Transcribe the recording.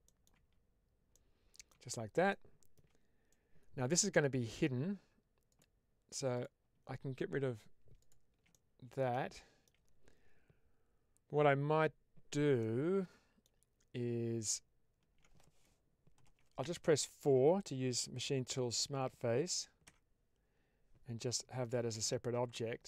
Just like that. Now this is going to be hidden, so I can get rid of that. What I might do is I'll just press 4 to use Machine Tools Smart Face and just have that as a separate object.